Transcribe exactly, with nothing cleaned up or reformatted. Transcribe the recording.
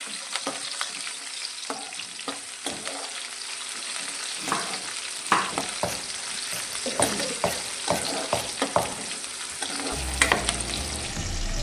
(no speech)